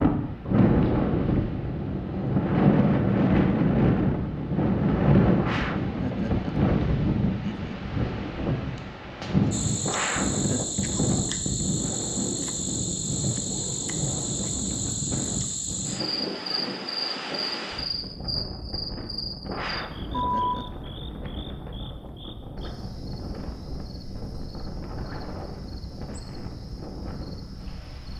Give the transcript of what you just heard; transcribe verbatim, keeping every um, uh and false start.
(no speech)